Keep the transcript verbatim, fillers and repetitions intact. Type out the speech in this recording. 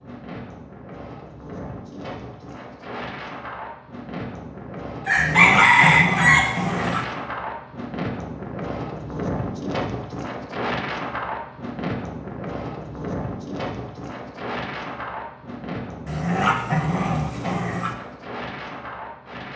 (no speech)